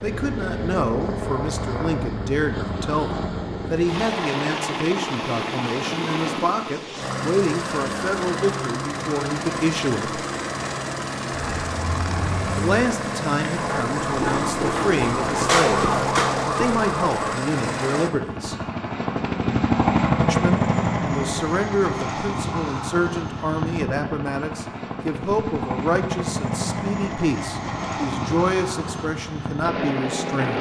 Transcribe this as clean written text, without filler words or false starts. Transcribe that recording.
They could not know, for Mr. Lincoln dared not tell them, that he had the Emancipation Proclamation in his pocket, waiting for a federal victory before he could issue it. At last the time had come to announce the freeing of the slaves, that they might help in winning their liberties. Richmond and the surrender of the principal insurgent army at Appomattox give hope of a righteous and speedy peace, whose joyous expression cannot be restrained.